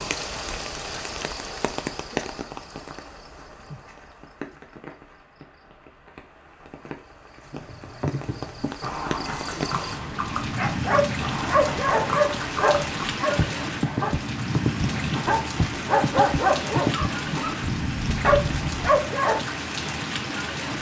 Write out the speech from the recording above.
(no speech)